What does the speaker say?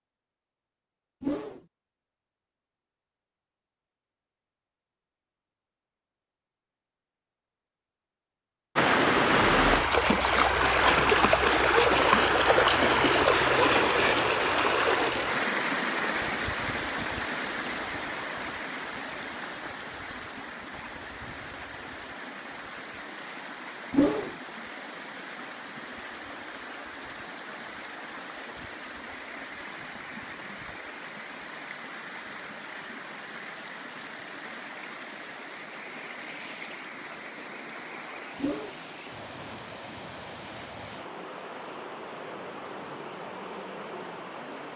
(no speech)